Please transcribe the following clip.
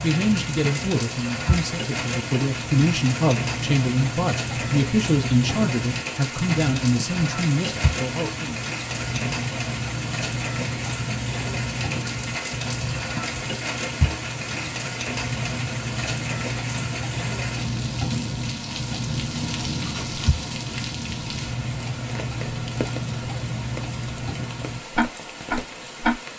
He managed to get an order from the High Secretary for the exhumation of Chamberlain's body. The officials in charge of it have come down in the same train with us, so all